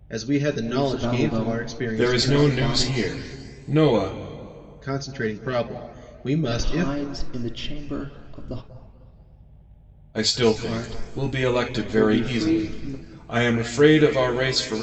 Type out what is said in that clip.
As we had the knowledge gained from our experience. There is no news here. Noah. Concentrating problem. We must, hides in the chamber of the I still think we'll be elected very easily. I am afraid of our race for